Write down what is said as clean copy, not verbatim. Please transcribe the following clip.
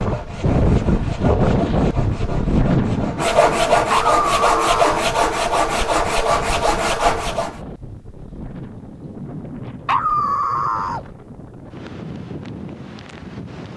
(no speech)